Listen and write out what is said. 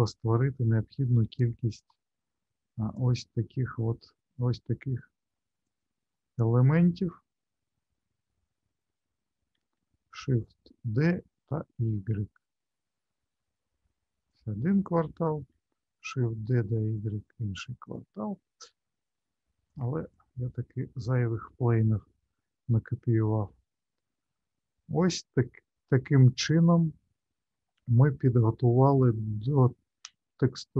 створити необхідну кількість ось таких елементів Shift-D та Y. Це один квартал, Shift-D та Y, інший квартал. Але я таки зайвих плейнів накопіював. Ось таким чином ми підготували до текстурування